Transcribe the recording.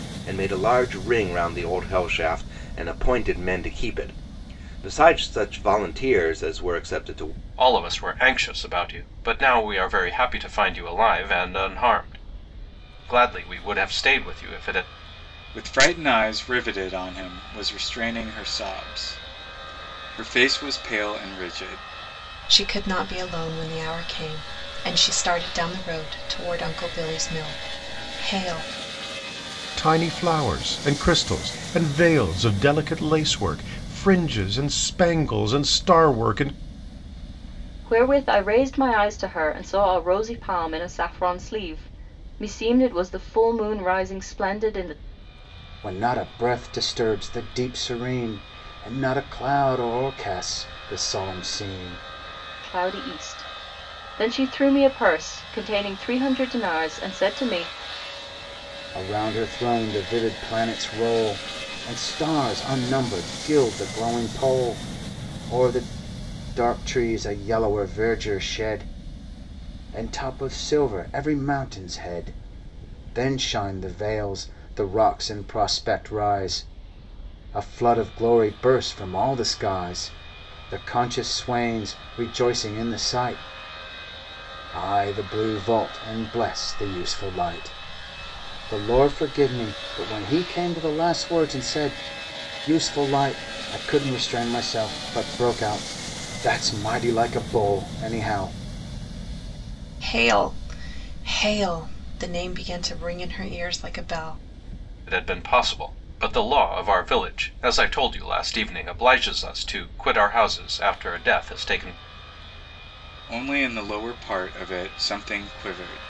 and made a large ring round the Old Hell Shaft, and appointed men to keep it. Besides such volunteers as were accepted to... All of us were anxious about you, but now we are very happy to find you alive and unharmed. Gladly we would have stayed with you if it had... With frightened eyes riveted on him was restraining her sobs. Her face was pale and rigid. She could not be alone when the hour came, and she started down the road toward Uncle Billy's mill. Hail! Tiny flowers and crystals and veils of delicate lacework, fringes and spangles and starwork and... Wherewith I raised my eyes to her and saw a rosy palm in a saffron sleeve. Meseemed it was the full moon rising splendid in the... When not a breath disturbs the deep serene, and not a cloud o'ercasts the solemn scene. Cloudy east. Then she threw me a purse containing 300 dinars and said to me, Around her throne the vivid planets roll, and stars unnumbered gild the glowing pole. O'er the dark trees a yellower verdure shed, and top of silver every mountain's head. Then shine the vales, the rocks in prospect rise. A flood of glory bursts from all the skies, the conscious swains rejoicing in the sight. I the blue vault and bless the useful light. The Lord forgive me, but when he came to the last words and said, useful light, I couldn't restrain myself, but broke out, that's mighty like a bull, anyhow. Hail! Hail! The name began to ring in her ears like a bell. It had been possible, but the law of our village, as I told you last evening, obliges us to quit our houses after a death has taken... Only in the lower part of it something quivered.